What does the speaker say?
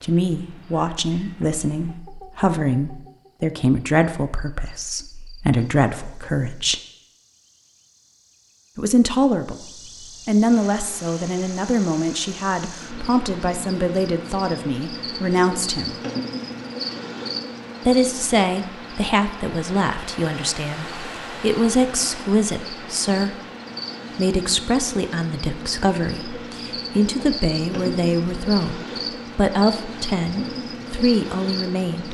To me, watching, listening, hovering, there came a dreadful purpose and a dreadful courage. It was intolerable, and none the less so that in another moment she had, prompted by some belated thought of me, renounced him. That is to say, the half that was left, you understand. It was exquisite, sir, made expressly on the Discovery, into the bay where they were thrown. But of 10, 3 only remained,